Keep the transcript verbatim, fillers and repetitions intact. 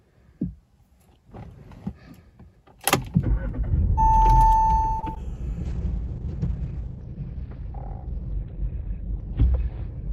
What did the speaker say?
(no speech)